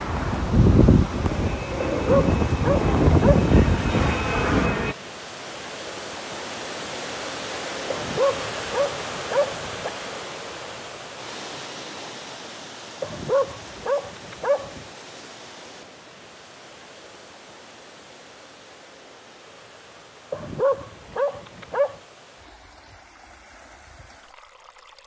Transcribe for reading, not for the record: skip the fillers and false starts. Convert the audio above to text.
(no speech)